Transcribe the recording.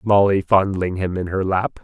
Molly fondling him in her lap.